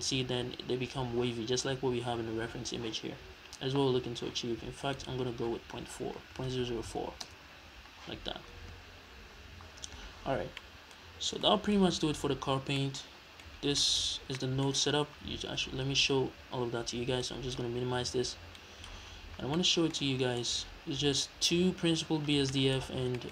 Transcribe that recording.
see then they become wavy, just like what we have in the reference image here. That's what we're looking to achieve. In fact, I'm going to go with 0.04 like that. Alright, so that'll pretty much do it for the car paint. This is the node setup. Let me show all of that to you guys. So I'm just going to minimize this, and I want to show it to you guys. It's just 2 principal BSDF and